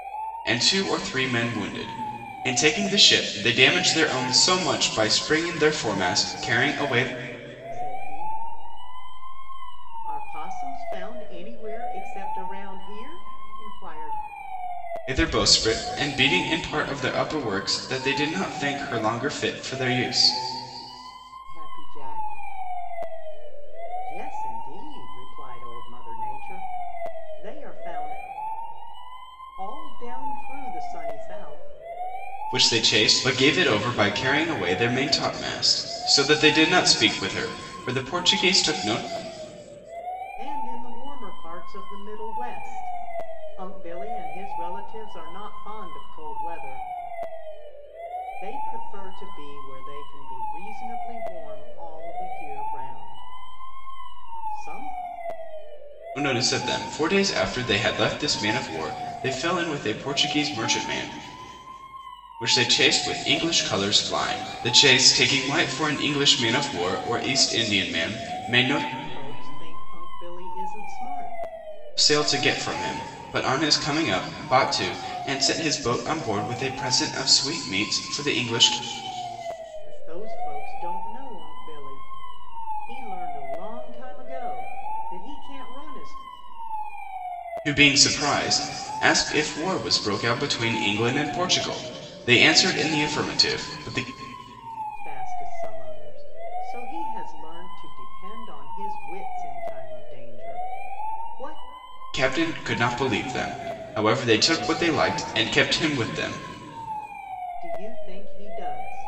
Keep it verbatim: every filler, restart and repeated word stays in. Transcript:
and two or three men wounded. In taking the ship, they damaged their own so much by springing their foremast, carrying away Are possums found anywhere except around here? Inquired their bowsprit, and beating in part of their upper works, that they did not think her longer fit for their use. Happy Jack? Yes, indeed, replied Old Mother Nature. They are found all down through the sunny south, which they chased, but gave it over by carrying away their maintopmast, so that they did not speak with her, for the Portuguese took note. And in the warmer parts of the Middle West, Unc' Billy and his relatives are not fond of cold weather. They prefer to be where they can be reasonably warm all the year round. Some no notice of them. Four days after they had left this man of war, they fell in with a Portuguese merchantman, which they chased with English colors flying. The chase, taking white for an English man of war or East Indian man, made no folks think Unc' Billy isn't smart. Sail to get from him, but on his coming up, bought to, and set his boat on board with a present of sweetmeats for the English. But those folks don't know Unc' Billy. He learned a long time ago that he can't run as who, being surprised, asked if war was broke out between England and Portugal. They answered in the affirmative, but the fast as some others, so he has learned to depend on his wits in time of danger. What? Captain could not believe them. However, they took what they liked and kept him with them.